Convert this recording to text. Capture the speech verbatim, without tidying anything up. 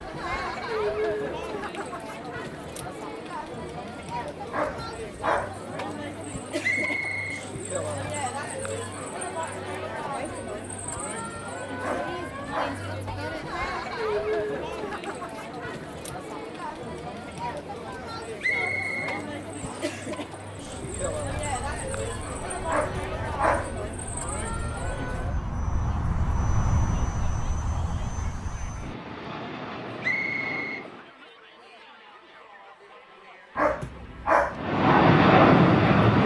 (no speech)